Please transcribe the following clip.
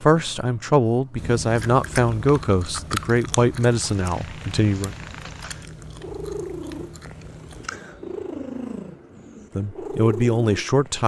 First, I'm troubled because I have not found Gokos, the great white medicine owl. Continue running. It would be only a short time